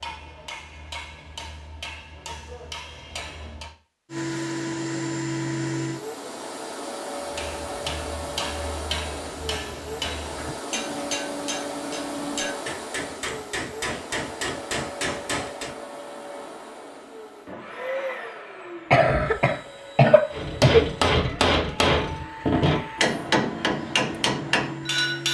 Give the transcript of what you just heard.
(no speech)